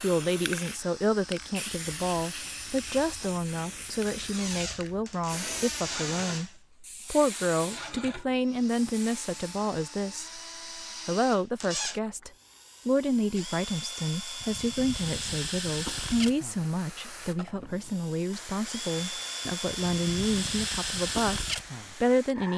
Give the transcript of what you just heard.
The old lady isn't so ill that they can't give the ball, but just ill enough so that she may make her will wrong if left alone. Poor girl, to be plain and then to miss such a ball as this. Hello, the first guest. Lord and Lady Brighthelmston has superintended so little, and we so much, that we felt personally responsible of what London means from the top of a bus, better than any